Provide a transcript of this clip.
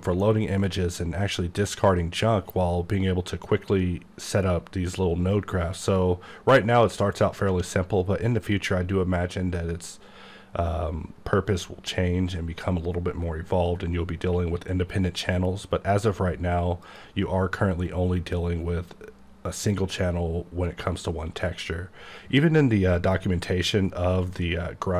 loading images and actually discarding junk while being able to quickly set up these little node graphs. So right now it starts out fairly simple, but in the future I do imagine that its purpose will change and become a little bit more evolved, and you'll be dealing with independent channels. But as of right now, you are currently only dealing with a single channel when it comes to one texture. Even in the documentation of the Grunt